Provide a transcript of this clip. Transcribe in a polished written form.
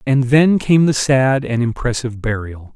And then came the sad and impressive burial.